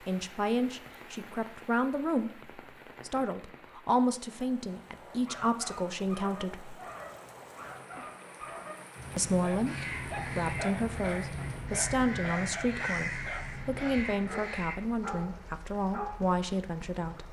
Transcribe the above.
Inch by inch, she crept round the room, startled, almost to fainting at each obstacle she encountered. Miss Moreland, wrapped in her furs, was standing on a street corner, looking in vain for a cab and wondering, after all, why she had ventured out.